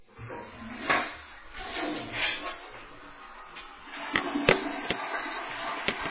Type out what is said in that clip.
(no speech)